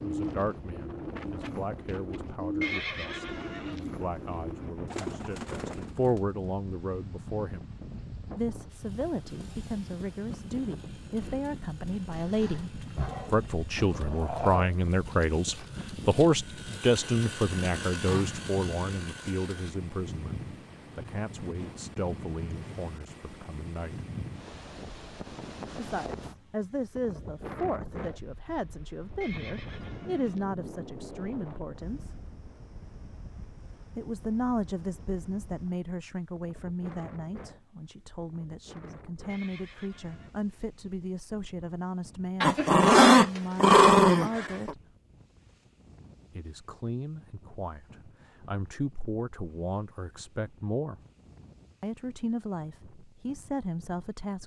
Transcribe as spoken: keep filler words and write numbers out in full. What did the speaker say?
He was a dark man. His black hair was powdered with dust, and his black eyes were resting forward along the road before him. This civility becomes a rigorous duty if they are accompanied by a lady. Fretful children were crying in their cradles. The horse destined for the knacker dozed forlorn in the field of his imprisonment. The cats waited stealthily in corners for the coming night. Besides, as this is the fourth that you have had since you have been here, it is not of such extreme importance. It was the knowledge of this business that made her shrink away from me that night, when she told me that she was a contaminated creature, unfit to be the associate of an honest man. My Margaret. It is clean and quiet. I'm too poor to want or expect more. Quiet routine of life. He set himself a task